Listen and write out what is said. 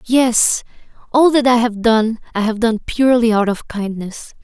Yes, all that I have done purely out of kindness.